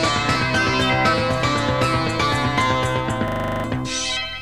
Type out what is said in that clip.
(no speech)